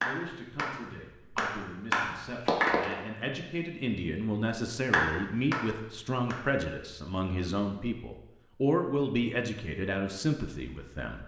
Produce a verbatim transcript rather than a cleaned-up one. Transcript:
I wish to contradict popular misconception that an educated Indian will necessarily meet with strong prejudice among his own people, or will be educated out of sympathy with them.